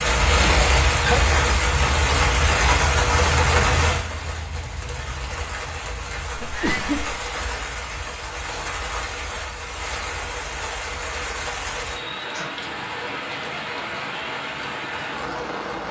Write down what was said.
(no speech)